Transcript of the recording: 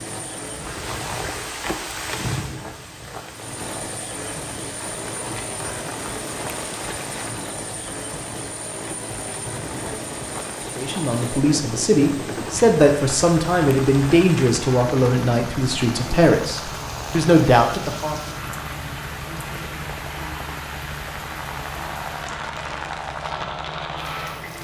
Among the police of the city said that for some time it had been dangerous to walk alone at night through the streets of Paris. There's no doubt that the hospital...